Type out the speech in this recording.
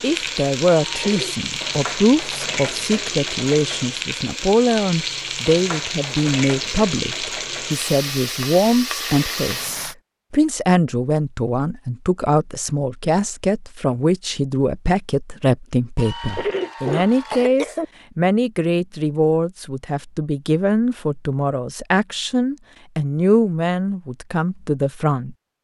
If there were treason or proofs of secret relations with Napoleon, they would have been made public, he said with warmth and haste. Prince Andrew went to one and took out a small casket from which he drew a packet wrapped in paper. In any case, many great rewards would have to be given for tomorrow's action, and new men would come to the front.